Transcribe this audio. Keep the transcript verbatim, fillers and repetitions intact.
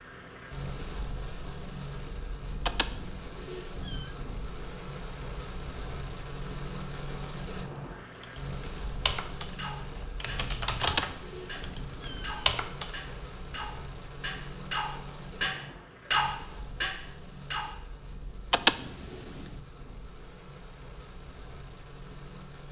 (no speech)